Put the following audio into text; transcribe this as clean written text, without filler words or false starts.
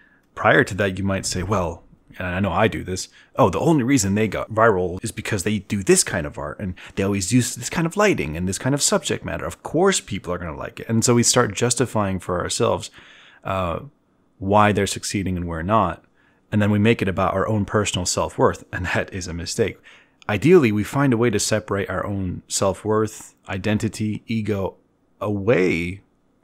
Prior to that, you might say, well, and I know I do this, oh, the only reason they got viral is because they do this kind of art and they always use this kind of lighting and this kind of subject matter. Of course people are going to like it. And so we start justifying for ourselves why they're succeeding and we're not. And then we make it about our own personal self-worth, and that is a mistake. Ideally, we find a way to separate our own self-worth, identity, ego away